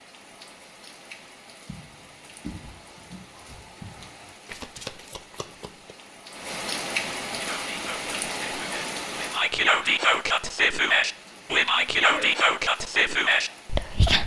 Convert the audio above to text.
Kilo Depot cut Sifuesh. With my Kilo Depot cut Sifuesh.